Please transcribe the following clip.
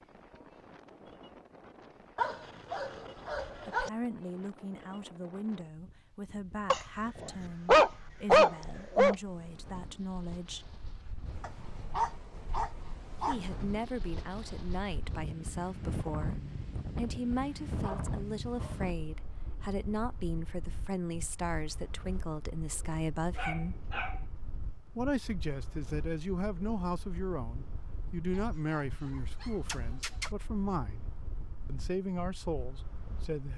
Apparently looking out of the window with her back half-turned, Isabel enjoyed that knowledge. He had never been out at night by himself before, and he might have felt a little afraid had it not been for the friendly stars that twinkled in the sky above him. What I suggest is that as you have no house of your own, you do not marry from your school friends, but from mine. And saving our souls, said